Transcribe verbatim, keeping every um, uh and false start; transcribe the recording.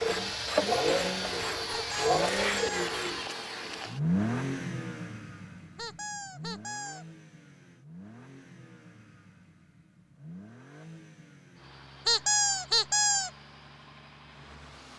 (no speech)